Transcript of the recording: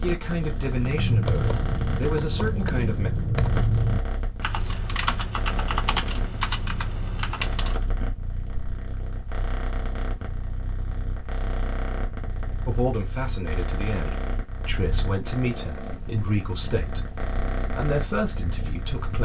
be a kind of divination about it. There was a certain kind of Oldham fascinated to the end. Tris went to meet her in regal state, and their first interview took place